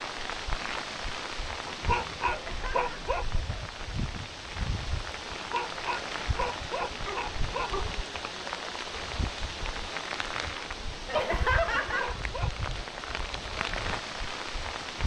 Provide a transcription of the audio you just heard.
(no speech)